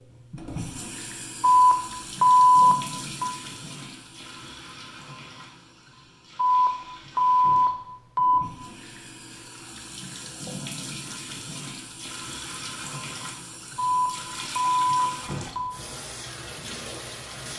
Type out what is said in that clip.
(no speech)